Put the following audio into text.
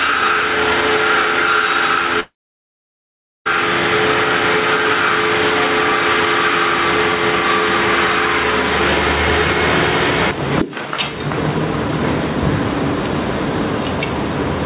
(no speech)